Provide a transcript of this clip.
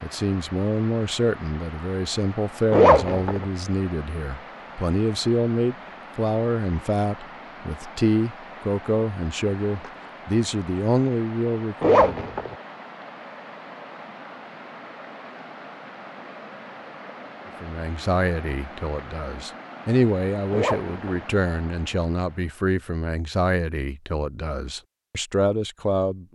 It seems more and more certain that a very simple fare is all that is needed here. Plenty of seal meat, flour, and fat, with tea, cocoa, and sugar. These are the only real requirements. From anxiety till it does. Anyway, I wish it would return and shall not be free from anxiety till it does. Stratus cloud